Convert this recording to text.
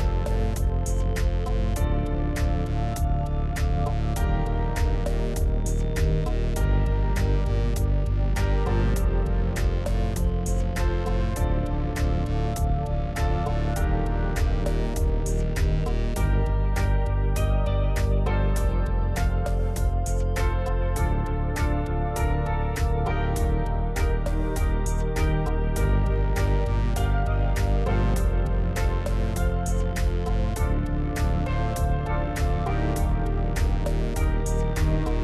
(no speech)